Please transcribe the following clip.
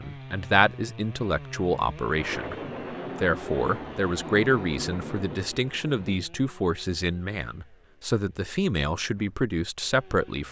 and that is intellectual operation. Therefore, there was greater reason for the distinction of these two forces in man, so that the female should be produced separately